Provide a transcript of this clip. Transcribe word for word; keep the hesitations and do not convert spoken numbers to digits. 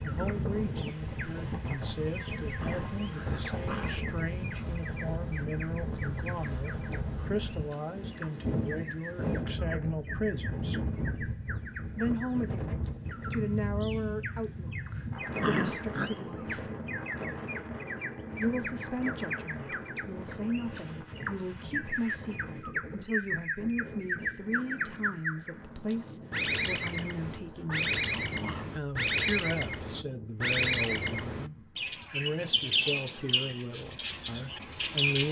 The whole region appeared to consist of nothing but the same strange uniform mineral conglomerate crystallized into irregular hexagonal prisms. Then home again, to the narrower outlook, the restricted life. You will suspend judgment, you will say nothing, you will keep my secret until you have been with me three times at the place where I am now taking you. Now, cheer up, said the very old vine, and rest yourself here a little, and